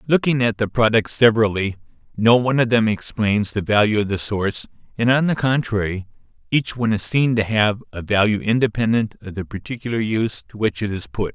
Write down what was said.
Looking at the products severally, no one of them explains the value of the source, and on the contrary, each one is seen to have a value independent of the particular use to which it is put.